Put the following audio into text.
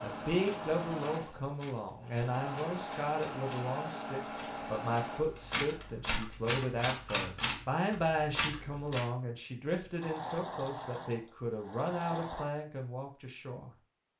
A big double loaf come along, and I almost got it with a long stick, but my foot slipped and she floated out first. By and by she come along, and she drifted in so close that they could have run out a plank and walked ashore.